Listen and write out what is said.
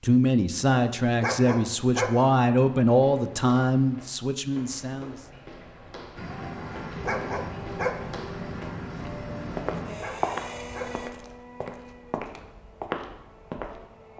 Too many sidetracks, every switch wide open all the time. Switchman sounds.